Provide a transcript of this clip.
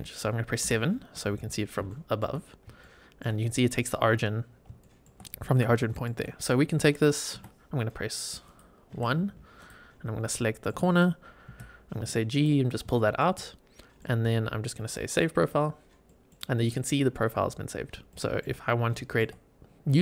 So I'm going to press 7 so we can see it from above. And you can see it takes the origin from the origin point there. So we can take this, I'm going to press 1 and I'm going to select the corner. I'm going to say G and just pull that out. And then I'm just going to say save profile. And then you can see the profile has been saved. So if I want to create